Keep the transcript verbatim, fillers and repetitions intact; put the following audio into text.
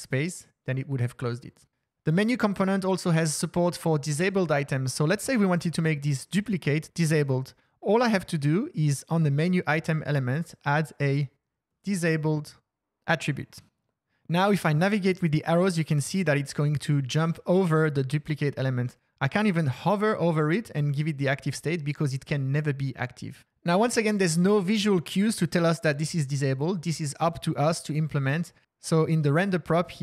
space, then it would have closed it. The menu component also has support for disabled items. So let's say we wanted to make this duplicate disabled. All I have to do is on the menu item element, add a disabled attribute. Now, if I navigate with the arrows, you can see that it's going to jump over the duplicate element. I can't even hover over it and give it the active state because it can never be active. Now, once again, there's no visual cues to tell us that this is disabled. This is up to us to implement. So in the render prop